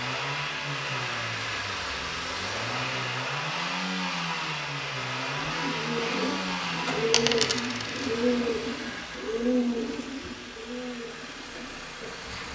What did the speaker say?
(no speech)